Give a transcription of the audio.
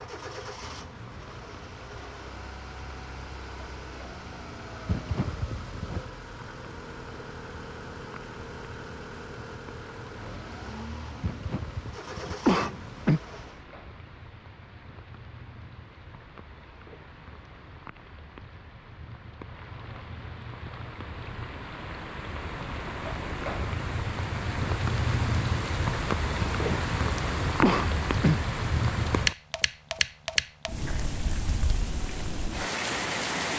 (no speech)